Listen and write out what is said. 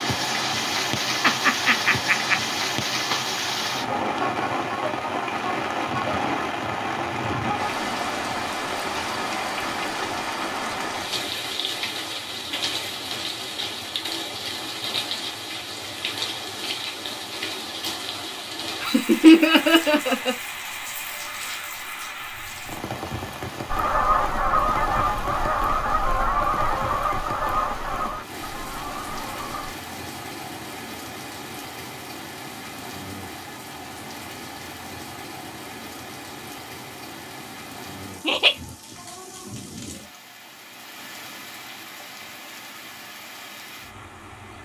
(no speech)